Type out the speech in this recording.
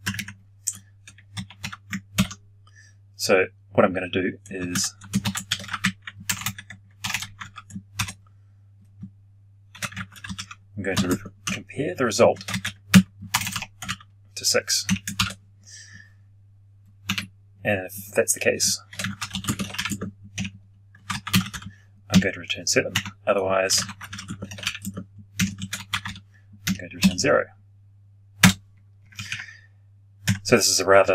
So what I'm going to do is I'm going to compare the result to 6. And if that's the case, I'm going to return 7. Otherwise, I'm going to return 0. So this is a rather